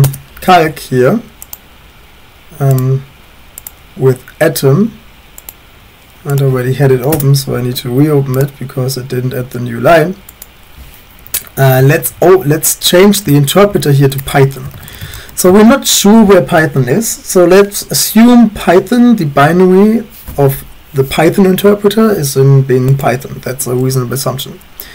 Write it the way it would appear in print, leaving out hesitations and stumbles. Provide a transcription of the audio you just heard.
calc here with Atom, and I already had it open, so I need to reopen it because it didn't add the new line. Let's change the interpreter here to Python. So we're not sure where Python is, so let's assume Python, the binary of the Python interpreter, is in bin Python. That's a reasonable assumption.